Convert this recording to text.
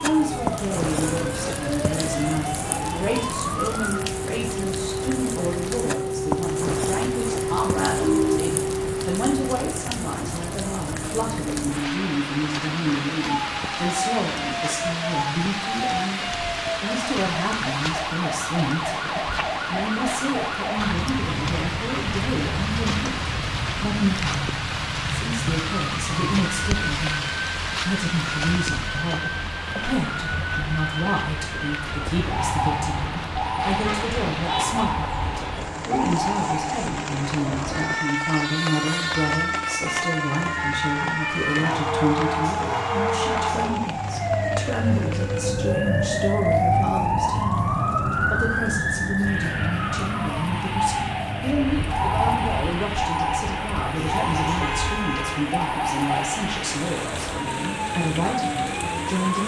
Things were playing most of them as enough. Greatest Roman praising stew or lords, the one who drank his comrade and went away sunrise like a lark, fluttering in the wind from his dining room, and swallowing the sky of beauty and as to what happened first things, I must say it for unbelievable a whole day underneath. But now, since the occurrence of the inexplicable, I didn't reason at all. And, not why, to believe the keepers the guilty one. I go to the door like a smart one. William's heart was heavy in 2 months between father, mother, brother, sister, wife, and children at the age of 22. And she trembles at the strange story her father was telling her, at the presence of the maiden and general in the bosom. In a week, the convoy rushed into the city car with the threats of night screamers from wives and licentious lords, and a writing joined in